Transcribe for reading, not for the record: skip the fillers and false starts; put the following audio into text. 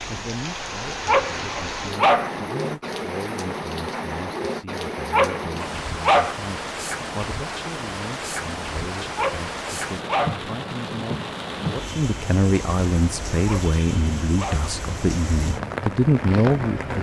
Watching the Canary Islands fade away in the blue dusk of the evening, I didn't know